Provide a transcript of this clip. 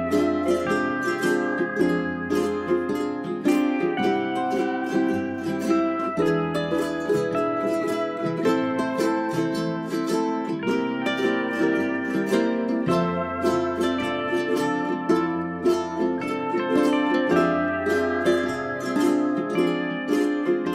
(no speech)